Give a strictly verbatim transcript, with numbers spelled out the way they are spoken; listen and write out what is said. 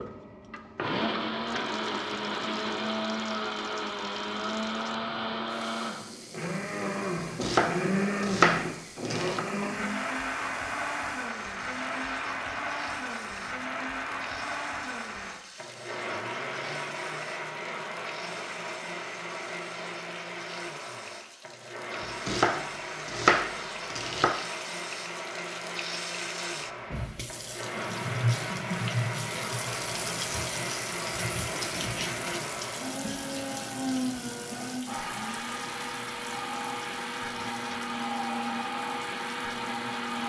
(no speech)